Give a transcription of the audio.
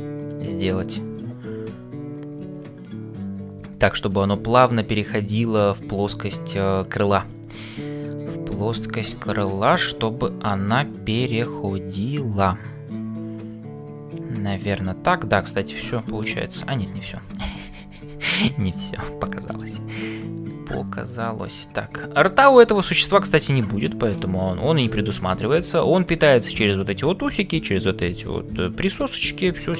сделать так, чтобы оно плавно переходило в плоскость крыла. В плоскость крыла, чтобы она переходила. Наверное, так. Да, кстати, все получается. А нет, не все. Не все, показалось. Показалось. Так, рта у этого существа, кстати, не будет, поэтому он и не предусматривается. Он питается через вот эти вот усики, через вот эти вот присосочки. Все